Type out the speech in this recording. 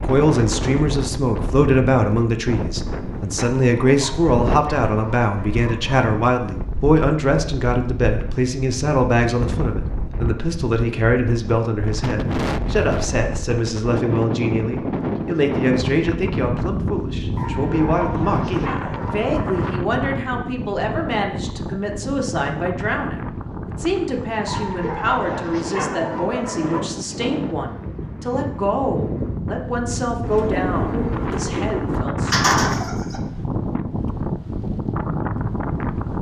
Coils and streamers of smoke floated about among the trees, and suddenly a gray squirrel hopped out on a bough and began to chatter wildly. The boy undressed and got into bed, placing his saddlebags on the foot of it, and the pistol that he carried in his belt under his head. "Shut up, Seth," said Mrs. Leffingwell genially. "You'll make the young stranger think you're plumb foolish, which won't be wide of the mark either." Vaguely, he wondered how people ever managed to commit suicide by drowning. It seemed to pass human power to resist that buoyancy which sustained one, to let go, let oneself go down. His head felt small.